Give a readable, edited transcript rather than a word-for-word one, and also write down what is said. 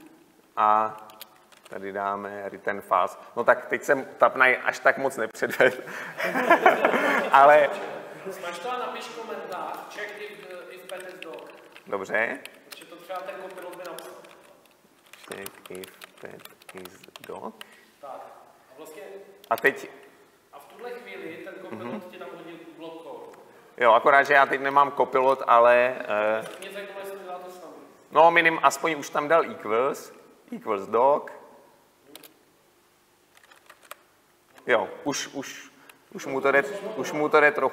a tady dáme return false. No tak teď jsem Tapnaj až tak moc nepředvedl. Ale... Zmaž to a napiš komentář, check if pet is dog. Dobře. Protože to třeba ten kompilot by napsal. Check if pet is dog. Tak. A vlastně... A teď... A v tuhle chvíli ten kompilot ti tam hodí block code. Jo, akorát, že já teď nemám copilot, ale... Mě zajímalo, jestli to dělá to samé. No, aspoň už tam dal equals dog. Jo, už mu to jde trochu